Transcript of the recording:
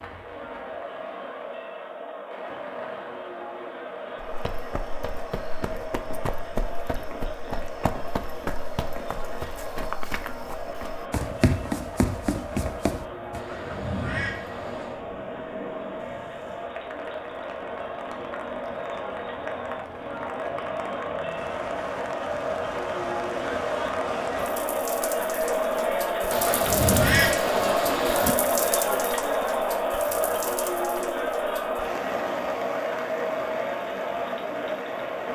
(no speech)